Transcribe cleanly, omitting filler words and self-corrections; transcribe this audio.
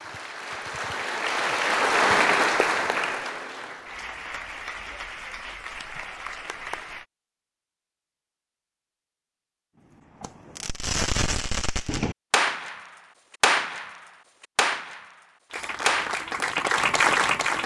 (no speech)